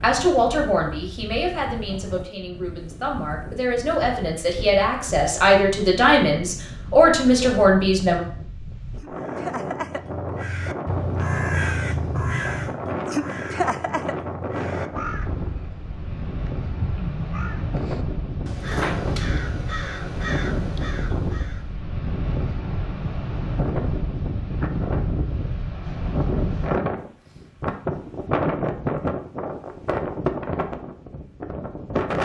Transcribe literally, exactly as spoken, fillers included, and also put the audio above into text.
As to Walter Hornby, he may have had the means of obtaining Rubens' thumb mark, but there is no evidence that he had access either to the diamonds or to Mister Hornby's mem-